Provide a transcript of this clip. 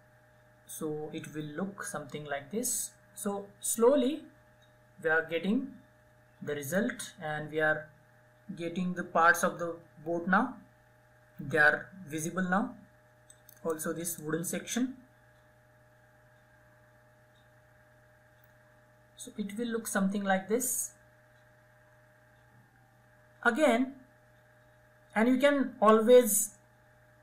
So it will look something like this. So slowly we are getting the result, and we are getting the parts of the boat now. They are visible now. Also this wooden section. So it will look something like this. Again, and you can always